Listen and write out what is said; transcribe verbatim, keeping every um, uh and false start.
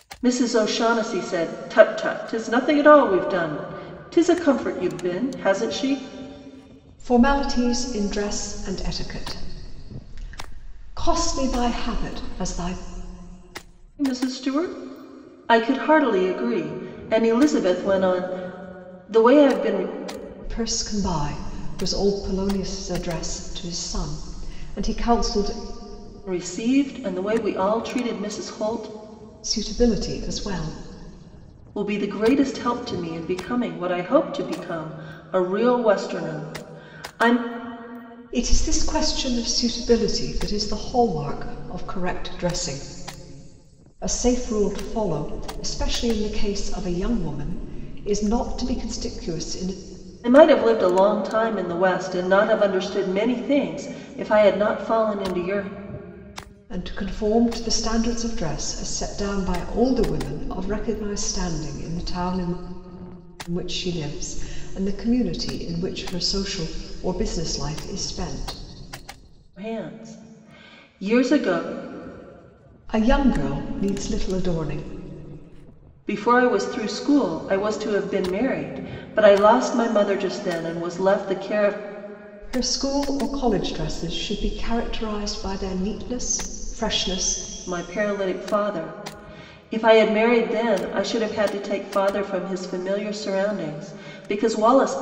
Missus O'Shaughnessy said, "Tut, tut, 'tis nothing at all we've done. 'Tis a comfort you've been, hasn't she?" Formalities in dress and etiquette. Costly thy habit as thy... Missus Stewart? I could heartily agree, and Elizabeth went on, "The way I've been..." Percy by was old Polonius' address to his son, and he counselled received, and the way we all treated Missus Holt, suitability as well, will be the greatest help to me in becoming what I hope to become, a real Westerner. I'm... It is this question of suitability that is the hallmark of correct dressing. A safe rule to follow, especially in the case of a young woman, is not to be conspicuous in... I might have lived a long time in the West and not have understood many things if I had not fallen into your... and to conform to the standards of dress as set down by older women of recognized standing in the town in which she lives and the community in which her social or business life is spent. Hands. Years ago, a young girl needs little adorning. Before I was through school, I was to have been married, but I lost my mother just then and was left the care of... Her school or college dresses should be characterized by their neatness, freshness. My paralytic father. If I had married then, I should have had to take father from his familiar surroundings, because Wallace